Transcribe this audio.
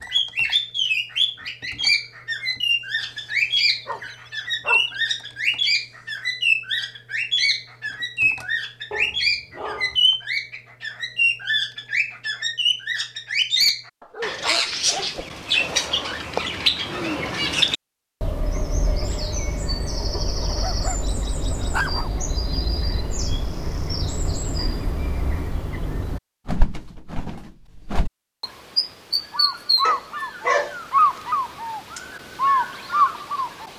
(no speech)